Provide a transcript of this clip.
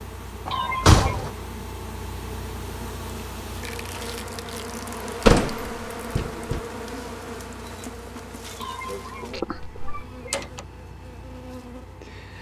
(no speech)